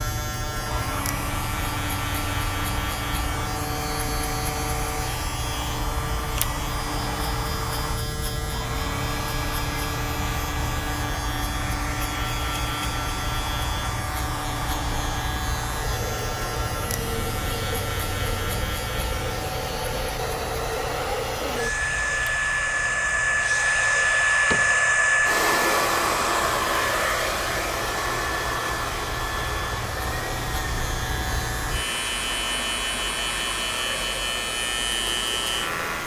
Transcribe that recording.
(no speech)